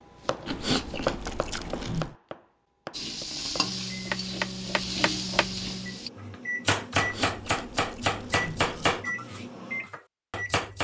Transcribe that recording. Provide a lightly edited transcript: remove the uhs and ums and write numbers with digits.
(no speech)